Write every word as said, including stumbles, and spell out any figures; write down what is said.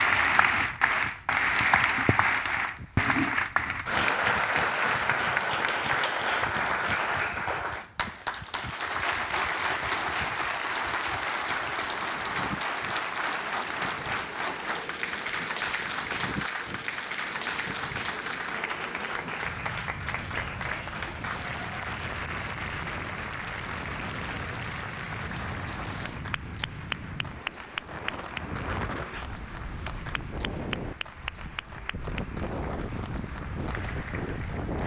(no speech)